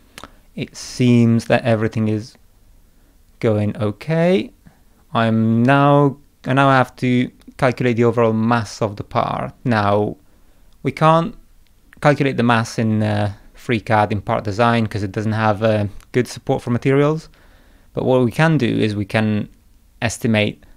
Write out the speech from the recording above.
It seems that everything is going okay. I now have to calculate the overall mass of the part. Now, we can't calculate the mass in FreeCAD in part design because it doesn't have good support for materials. But what we can do is we can estimate